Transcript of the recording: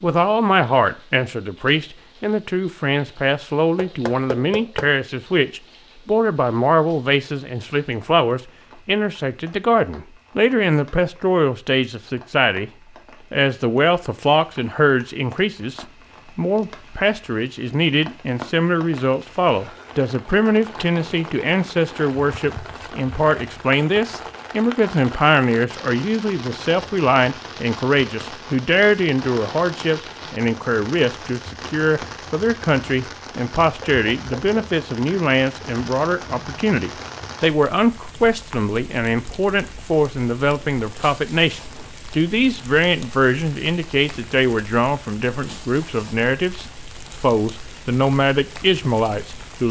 "With all my heart," answered the priest, and the two friends passed slowly to one of the many terraces which, bordered by marble vases and sleeping flowers, intersected the garden. Later in the pastoral stage of society, as the wealth of flocks and herds increases, more pasturage is needed and similar results follow. Does the primitive tendency to ancestor worship in part explain this? Immigrants and pioneers are usually the self-reliant and courageous who dare to endure hardships and incur risk to secure for their country and posterity the benefits of new lands and broader opportunity. They were unquestionably an important force in developing the prophet nation. Do these variant versions indicate that they were drawn from different groups of narratives? Suppose the nomadic Ishmaelites,